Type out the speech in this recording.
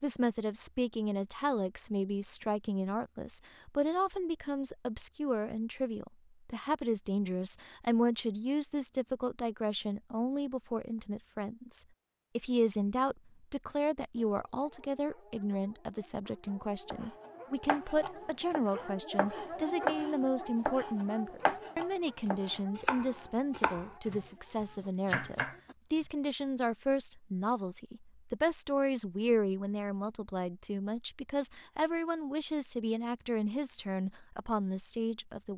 This method of speaking in italics may be striking and artless, but it often becomes obscure and trivial. The habit is dangerous, and one should use this difficult digression only before intimate friends. If he is in doubt, declare that you are altogether ignorant of the subject in question. We can put a general question designating the most important members. There are many conditions indispensable to the success of a narrative. These conditions are first, novelty. The best stories weary when they are multiplied too much because everyone wishes to be an actor in his turn upon the stage of the